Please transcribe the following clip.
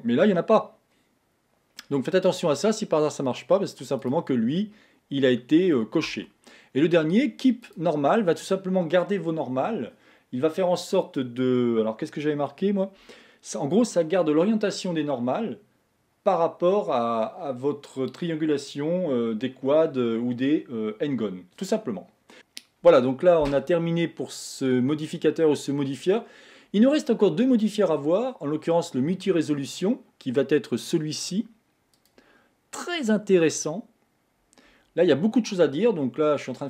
Mais là, il n'y en a pas. Donc faites attention à ça, si par hasard ça ne marche pas, c'est tout simplement que lui, il a été coché. Et le dernier, keep normal, va tout simplement garder vos normales. Il va faire en sorte de... Alors qu'est-ce que j'avais marqué moi? En gros, ça garde l'orientation des normales par rapport à votre triangulation des quads ou des n-gon, tout simplement. Voilà, donc là on a terminé pour ce modificateur ou ce modifieur. Il nous reste encore 2 modifieurs à voir, en l'occurrence le multi-résolution, qui va être celui-ci. Très intéressant. Là, il y a beaucoup de choses à dire, donc là, je suis en train